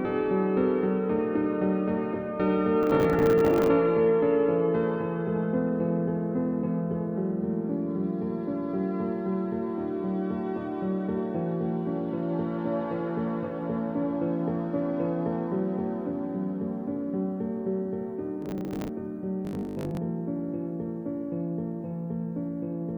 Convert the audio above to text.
(no speech)